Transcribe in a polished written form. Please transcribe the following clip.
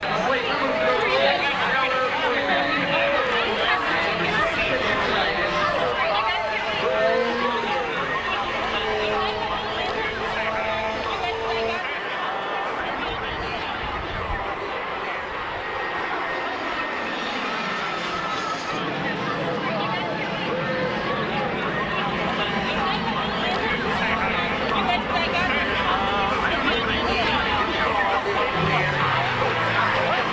(no speech)